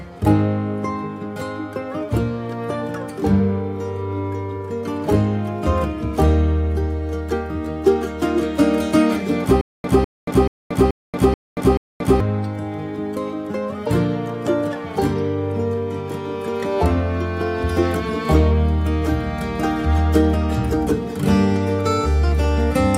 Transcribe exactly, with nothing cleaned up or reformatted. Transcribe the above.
(no speech)